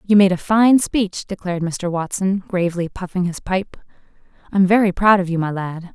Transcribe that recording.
"You made a fine speech," declared Mr. Watson, gravely puffing his pipe. "I'm very proud of you, my lad.